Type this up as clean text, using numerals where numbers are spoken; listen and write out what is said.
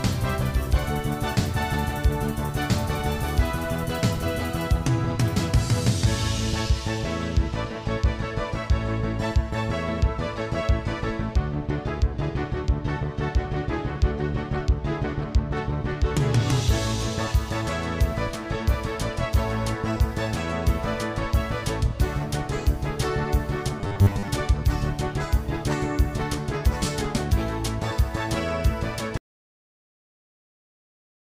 (no speech)